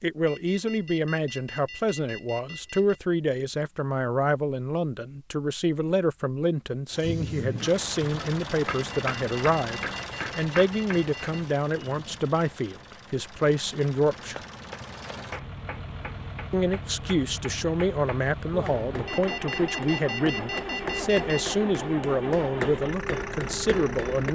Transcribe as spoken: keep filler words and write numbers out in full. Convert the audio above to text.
It will easily be imagined how pleasant it was, two or three days after my arrival in London, to receive a letter from Linton saying he had just seen in the papers that I had arrived, and begging me to come down at once to Byfield, his place in Yorkshire. An excuse to show me on a map in the hall the point to which we had ridden, said as soon as we were alone, with a look of considerable annoyance,